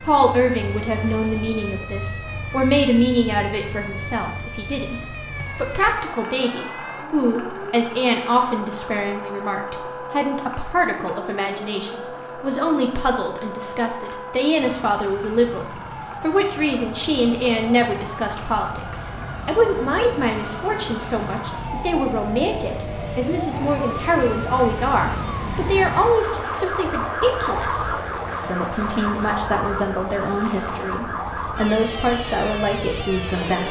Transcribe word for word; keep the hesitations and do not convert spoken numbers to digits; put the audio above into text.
Paul Irving would have known the meaning of this, or made a meaning out of it for himself, if he didn't. But practical Davy, who, as Anne often despairingly remarked, hadn't a particle of imagination, was only puzzled and disgusted. Diana's father was a Liberal, for which reason she and Anne never discussed politics. "I wouldn't mind my misfortunes so much if they were romantic, as Missus Morgan's heroines always are, but they are always just simply ridiculous." Then it contained much that resembled their own history, and those parts that were like it pleased them best.